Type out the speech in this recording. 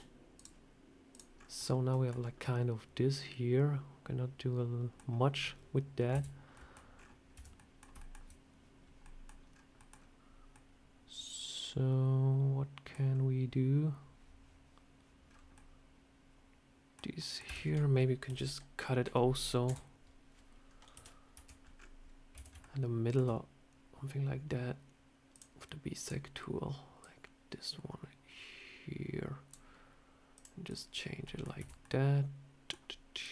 So now we have like kind of this here. Cannot do much with that. So what can we do? This here, maybe you can just cut it also in the middle or something like that with the B-sec tool, like this one here, and just change it like that.